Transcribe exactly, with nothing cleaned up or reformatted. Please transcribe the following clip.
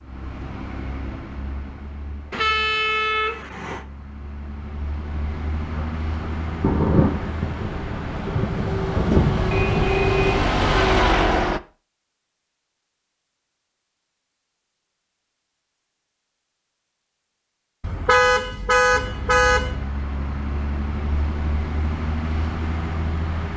(no speech)